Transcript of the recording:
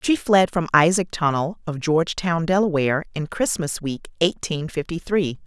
She fled from Isaac Tunnel of Georgetown, Delaware, in Christmas week 1853.